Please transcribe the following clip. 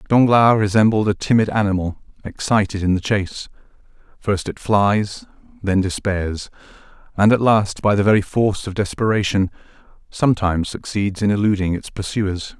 Danglars resembled a timid animal, excited in the chase. First it flies, then despairs, and at last, by the very force of desperation, sometimes succeeds in eluding its pursuers.